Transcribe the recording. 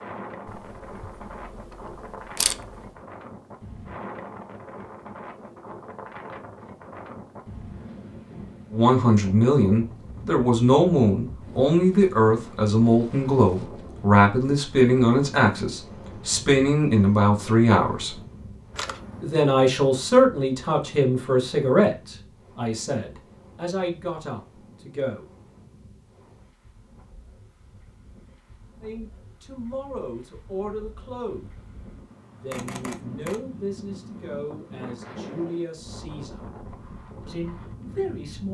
$100 million, there was no moon, only the Earth as a molten globe, rapidly spinning on its axis, spinning in about 3 hours. Then I shall certainly touch him for a cigarette, I said, as I got up to go. Tomorrow to order the clothes. Then you've no business to go as Julius Caesar. In very small